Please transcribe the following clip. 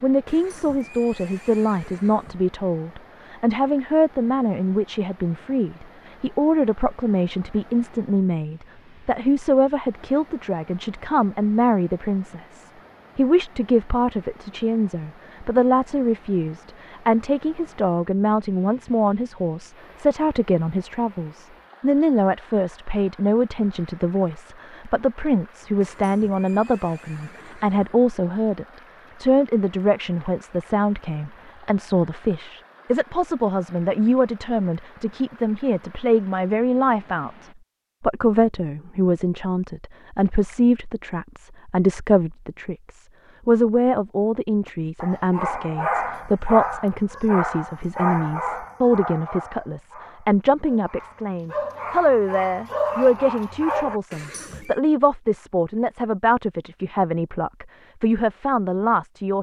When the king saw his daughter, his delight is not to be told, and having heard the manner in which she had been freed, he ordered a proclamation to be instantly made, that whosoever had killed the dragon should come and marry the princess. He wished to give part of it to Cienzo, but the latter refused, and taking his dog and mounting once more on his horse, set out again on his travels. Nennillo at first paid no attention to the voice, but the prince, who was standing on another balcony, and had also heard it, turned in the direction whence the sound came, and saw the fish. "Is it possible, husband, that you are determined to keep them here to plague my very life out?" But Corvetto, who was enchanted, and perceived the traps, and discovered the tricks, was aware of all the intrigues and the ambuscades, the plots and conspiracies of his enemies, told again of his cutlass, and jumping up exclaimed, "Hello there! You are getting too troublesome, but leave off this sport and let's have a bout of it if you have any pluck, for you have found the last to your